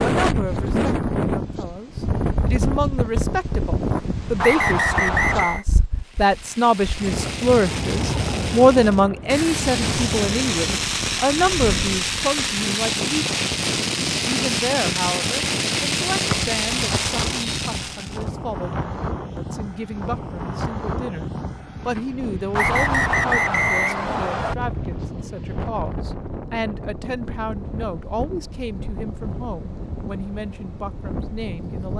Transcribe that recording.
a number of respectable young fellows. It is among the respectable, the Baker Street class, that snobbishness flourishes, more than among any set of people in England. A number of these clung to me like leeches. Even there, however, a select band of sucking cup hunters followed me, and giving Buckram a single dinner. But he knew there was always pardon for extravagance in such a cause, and a £10 note always came to him from home when he mentioned Buckram's name in the letter.